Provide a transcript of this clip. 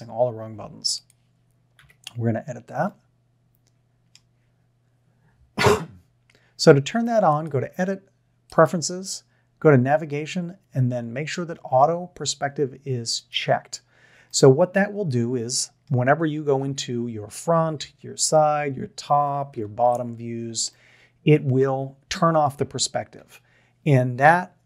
all the wrong buttons. We're going to edit that. So to turn that on, go to Edit, Preferences, go to Navigation, and then make sure that Auto Perspective is checked. So what that will do is whenever you go into your front, your side, your top, your bottom views, it will turn off the perspective. And that